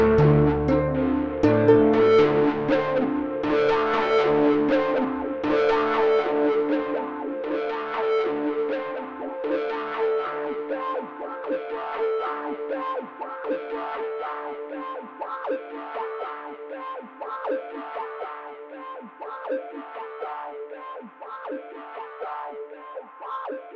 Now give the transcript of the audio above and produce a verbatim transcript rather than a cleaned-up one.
(no speech)